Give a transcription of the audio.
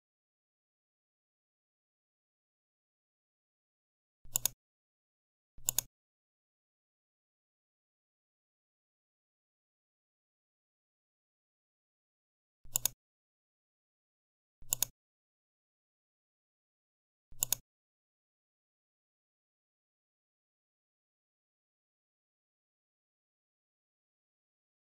(no speech)